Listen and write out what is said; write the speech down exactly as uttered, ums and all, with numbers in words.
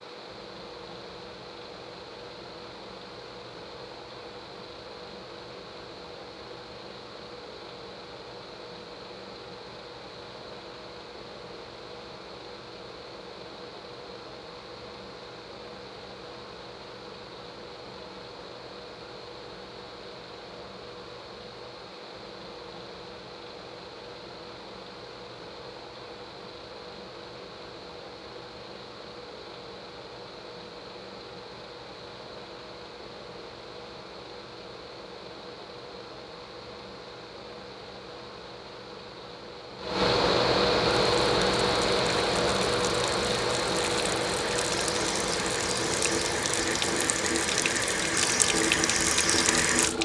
(no speech)